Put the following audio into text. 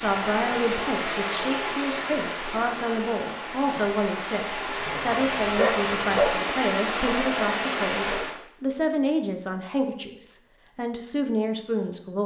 Sabra reports that Shakespeare's face carved on the bowl, all for 1 and 6, feather fans with the Preston players painted across the frames, the 7 ages on handkerchiefs, and souvenir spoons galore.